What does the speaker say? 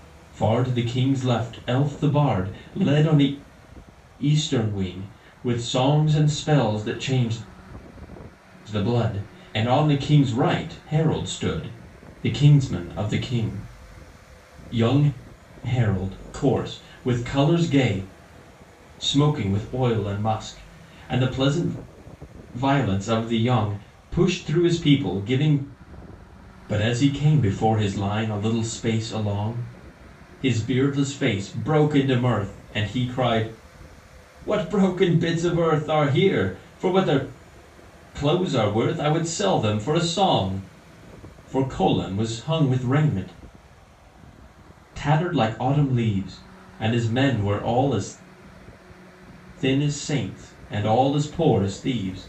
Far to the king's left Elf the bard led on the eastern wing, with songs and spells that changed the blood, and on the king's right Harold stood, the kinsman of the king. Young Harold, coarse, with colours gay, smoking with oil and musk, and the pleasant violence of the young, pushed through his people, giving. But as he came before his line a little space along, his beardless face broke into mirth, and he cried, "What broken bits of earth are here? For what their clothes are worth, I would sell them for a song." For Colan was hung with raiment, tattered like autumn leaves, and his men were all as thin as saints, and all as poor as thieves.